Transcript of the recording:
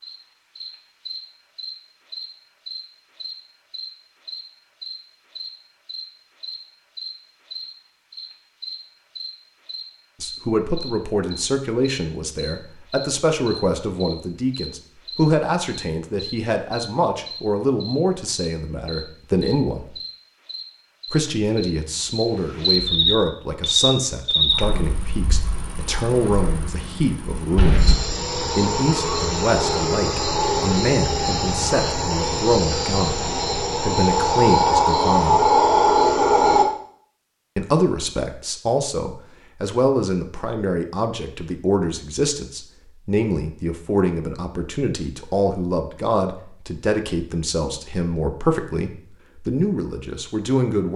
who had put the report in circulation was there at the special request of one of the deacons, who had ascertained that he had as much or a little more to say in the matter than anyone. Christianity had smoldered away from Europe like a sunset on darkening peaks. Eternal Rome was a heap of ruins. In east and west alike, a man had been set on the throne of God, had been acclaimed as divine. In other respects also, as well as in the primary object of the order's existence, namely the affording of an opportunity to all who loved God to dedicate themselves to Him more perfectly, the new religious were doing good work.